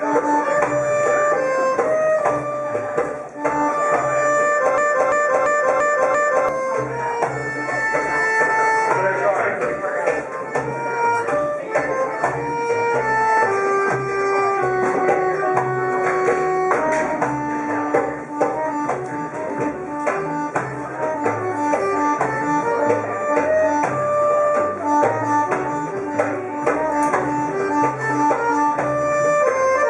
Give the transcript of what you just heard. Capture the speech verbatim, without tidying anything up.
(no speech)